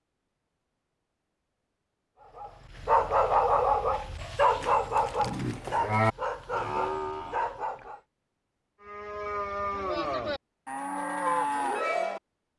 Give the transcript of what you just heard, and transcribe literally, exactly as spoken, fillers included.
(no speech)